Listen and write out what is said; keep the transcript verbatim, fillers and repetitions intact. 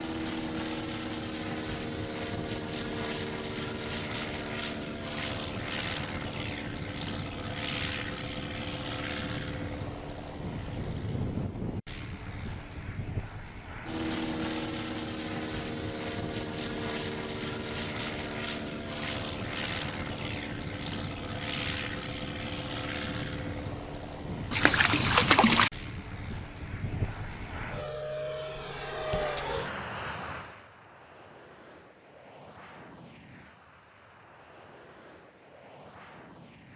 (no speech)